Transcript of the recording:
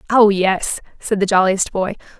"Oh, yes," said the jolliest boy.